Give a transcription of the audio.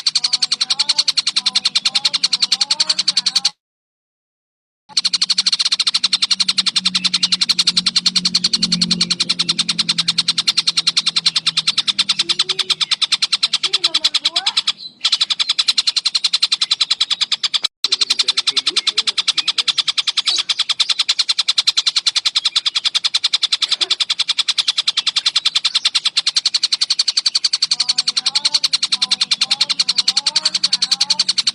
(no speech)